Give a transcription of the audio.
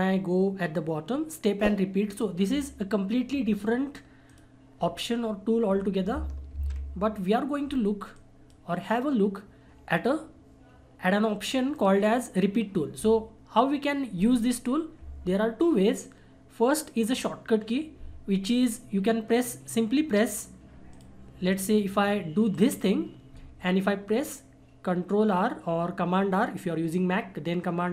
I go at the bottom, step and repeat. So this is a completely different option or tool altogether, but we are going to look or have a look at an option called as repeat tool. So how we can use this tool? There are two ways. First is a shortcut key, which is you can simply press, let's say if I do this thing and if I press Ctrl R or Command R, if you are using Mac, then Command